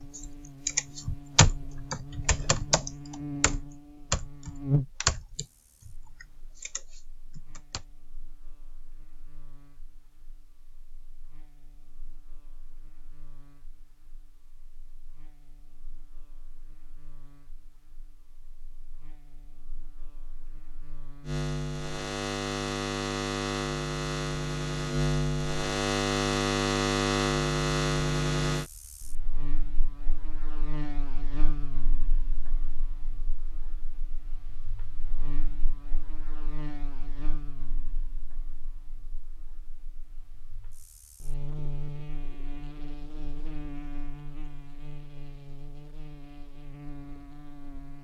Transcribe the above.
(no speech)